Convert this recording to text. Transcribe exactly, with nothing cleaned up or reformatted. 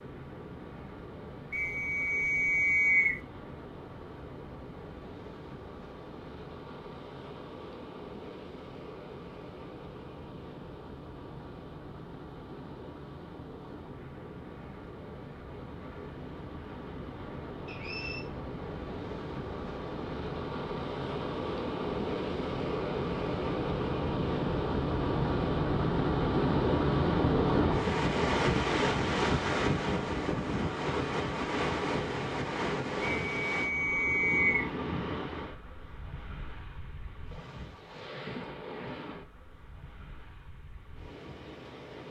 (no speech)